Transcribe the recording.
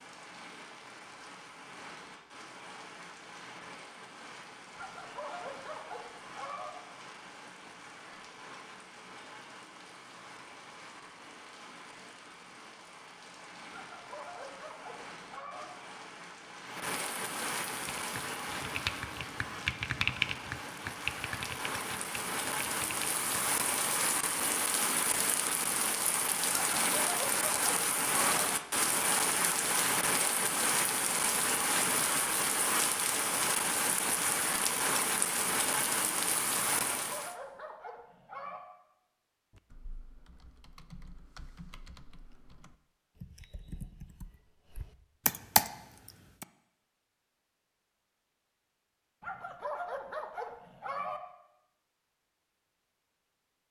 (no speech)